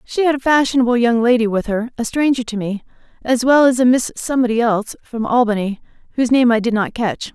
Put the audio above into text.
She had a fashionable young lady with her, a stranger to me, as well as a Miss Somebody Else from Albany, whose name I did not catch.